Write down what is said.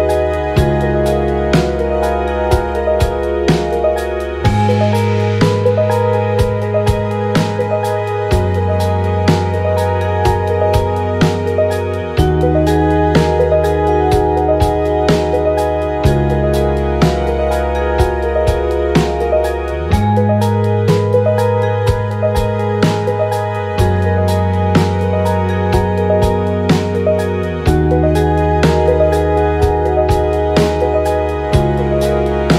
(no speech)